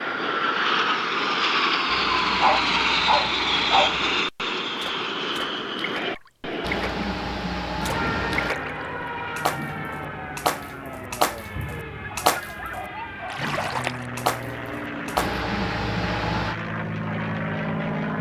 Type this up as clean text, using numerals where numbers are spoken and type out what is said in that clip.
(no speech)